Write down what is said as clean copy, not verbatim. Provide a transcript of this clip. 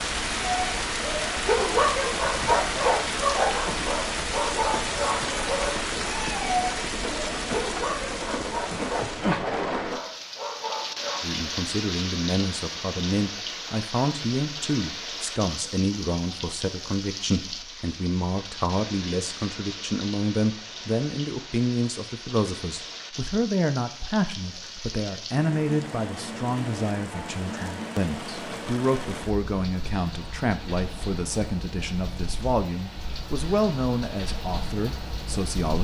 Even considering the menace of other men, I found here, too, scarce any ground for settled conviction, and remarked hardly less contradiction among them than in the opinions of the philosophers. With her they are not passionate, but they are animated by the strong desire for children. Clemens, who wrote the foregoing account of tramp life for the second edition of this volume, was well known as author, sociologist,